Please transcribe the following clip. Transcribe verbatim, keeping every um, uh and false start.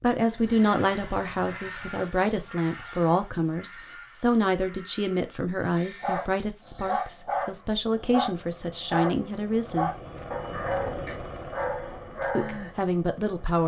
But as we do not light up our houses with our brightest lamps for all comers, so neither did she emit from her eyes their brightest sparks till special occasion for such shining had arisen. Having but little power